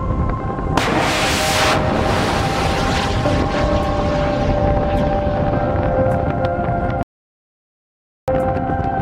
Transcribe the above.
(no speech)